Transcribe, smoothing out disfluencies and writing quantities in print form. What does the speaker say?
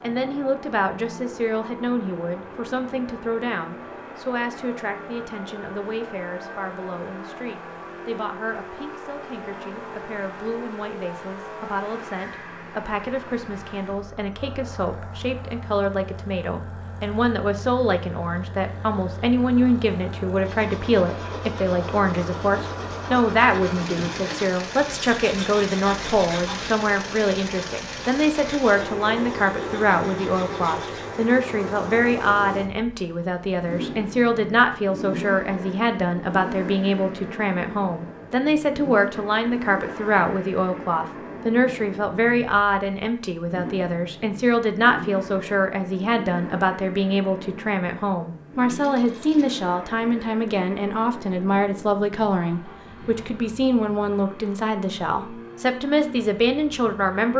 And then he looked about just as Cyril had known he would, for something to throw down, so as to attract the attention of the wayfarers far below in the street. They bought her a pink silk handkerchief, a pair of blue and white vases, a bottle of scent, a packet of Christmas candles, and a cake of soap, shaped and colored like a tomato, and one that was so like an orange that almost anyone you had given it to would have tried to peel it, if they liked oranges, of course. No, that wouldn't do, said Cyril. Let's chuck it and go to the North Pole, or somewhere really interesting. Then they set to work to line the carpet throughout with the oilcloth. The nursery felt very odd and empty without the others, and Cyril did not feel so sure as he had done about their being able to tram it home. Then they set to work to line the carpet throughout with the oilcloth. The nursery felt very odd and empty without the others, and Cyril did not feel so sure as he had done about their being able to tram it home. Marcella had seen the shawl time and time again, and often admired its lovely coloring, which could be seen when one looked inside the shell. Septimus, these abandoned children are members